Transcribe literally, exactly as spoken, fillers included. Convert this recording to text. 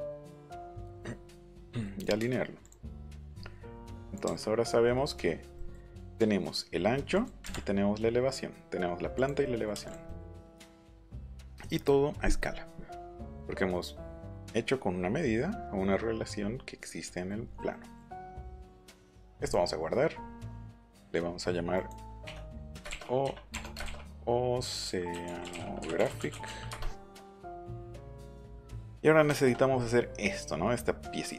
y alinearlo. Entonces ahora sabemos que tenemos el ancho y tenemos la elevación, tenemos la planta y la elevación, y todo a escala, porque hemos hecho con una medida o una relación que existe en el plano. Esto vamos a guardar, le vamos a llamar o Oceanographic. Y ahora necesitamos hacer esto, ¿no? Esta piecita.